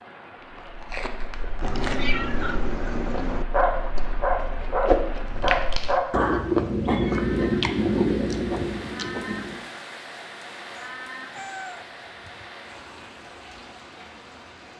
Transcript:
(no speech)